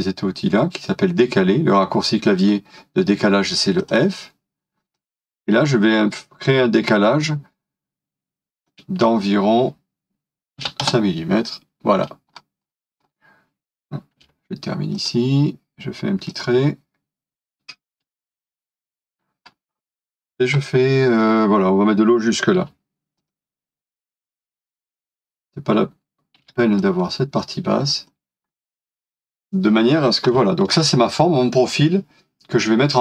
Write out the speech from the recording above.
cet outil-là qui s'appelle décaler. Le raccourci clavier de décalage, c'est le F. Et là, je vais créer un décalage d'environ 5 mm. Voilà. Je termine ici. Je fais un petit trait. Et je fais... voilà, on va mettre de l'eau jusque là. C'est pas la peine d'avoir cette partie basse. De manière à ce que, voilà. Donc ça, c'est ma forme, mon profil que je vais mettre en